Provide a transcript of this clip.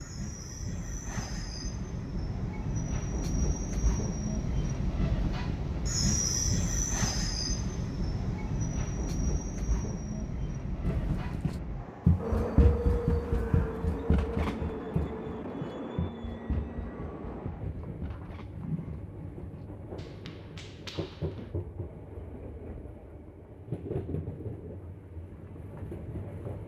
(no speech)